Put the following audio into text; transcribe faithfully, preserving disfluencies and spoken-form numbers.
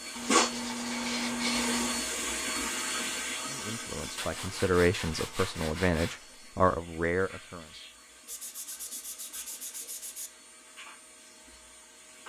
Influenced by considerations of personal advantage, are of rare occurrence.